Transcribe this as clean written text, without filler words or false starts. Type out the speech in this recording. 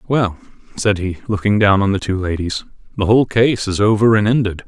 "Well," said he, looking down on the two ladies, "the whole case is over and ended.